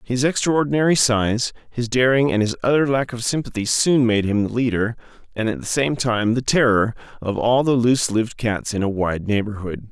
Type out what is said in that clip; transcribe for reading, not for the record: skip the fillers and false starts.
His extraordinary size, his daring, and his utter lack of sympathy soon made him the leader, and at the same time the terror, of all the loose-lived cats in a wide neighborhood.